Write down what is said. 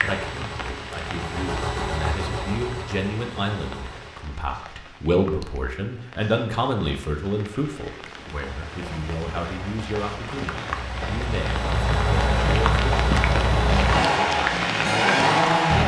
like that is a real, genuine island, compact, well-proportioned, and uncommonly fertile and fruitful, where, if you know how to use your opportunity, you may